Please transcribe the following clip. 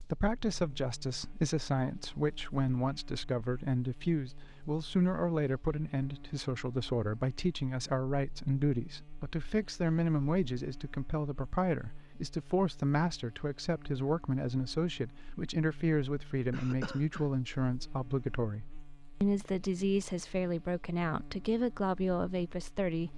The practice of justice is a science which, when once discovered and diffused, will sooner or later put an end to social disorder by teaching us our rights and duties. But to fix their minimum wages is to compel the proprietor, is to force the master to accept his workman as an associate, which interferes with freedom and makes mutual insurance obligatory. As the disease has fairly broken out, to give a globule of Apis 30